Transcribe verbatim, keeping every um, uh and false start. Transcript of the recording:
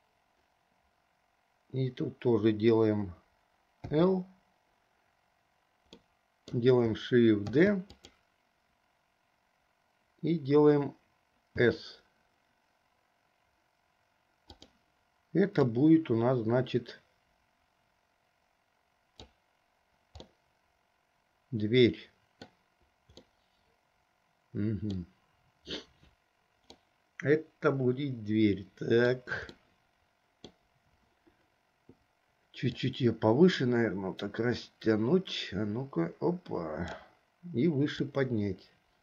И тут тоже делаем L. Делаем Shift-D. И делаем S. Это будет у нас, значит, дверь. Угу. Это будет дверь. Так. Чуть-чуть ее повыше, наверное, так растянуть. А ну-ка, опа. И выше поднять.